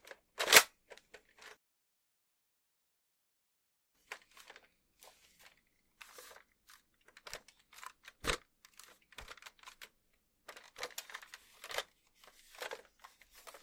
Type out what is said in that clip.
(no speech)